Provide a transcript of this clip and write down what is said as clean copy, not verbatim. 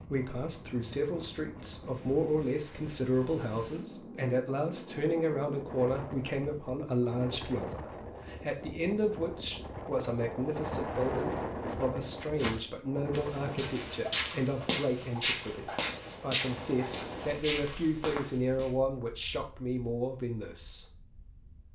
We passed through several streets of more or less considerable houses, and at last, turning around a corner, we came upon a large piazza, at the end of which was a magnificent building of a strange but noble architecture and of great antiquity. I confess that there were few things in Erewhon which shocked me more than this.